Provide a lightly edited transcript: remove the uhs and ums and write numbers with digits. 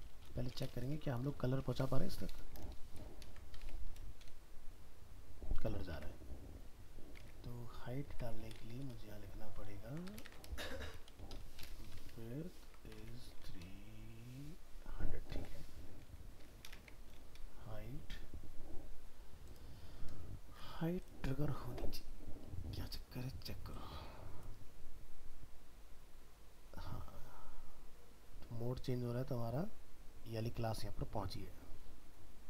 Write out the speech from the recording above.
पहले चेक करेंगे कि हम लोग कलर पहुंचा पा रहे हैं इस तक। कलर जा रहा है, तो हाइट डालने के लिए मुझे यहाँ लिखना पड़ेगा विड्थ इज 300, ठीक है। हाइट ट्रिगर होनी चाहिए, क्या चक्कर है, चेक करो। हाँ, तो मोड चेंज हो रहा है तो हमारा ये वाली क्लास यहाँ पर पहुँची है।